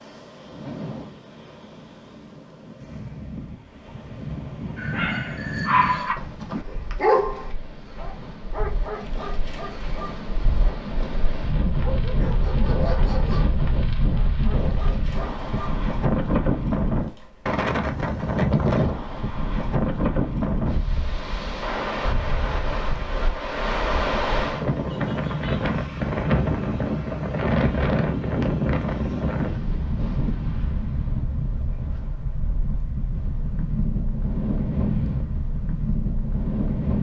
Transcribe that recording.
(no speech)